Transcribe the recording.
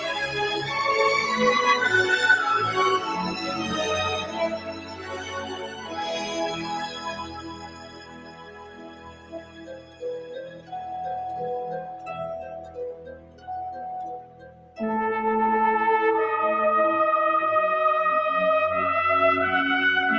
(no speech)